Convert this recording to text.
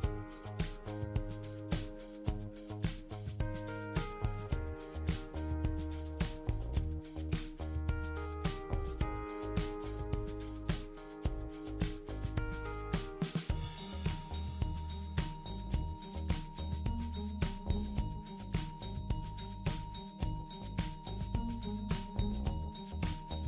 (no speech)